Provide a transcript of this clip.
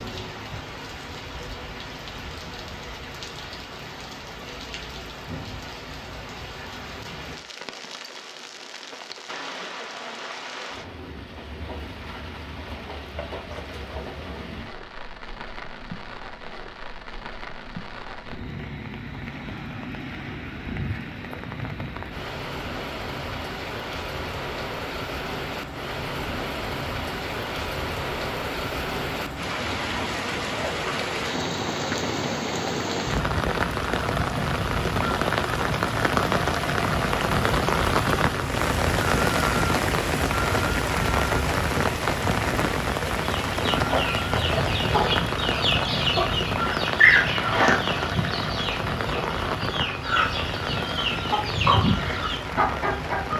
(no speech)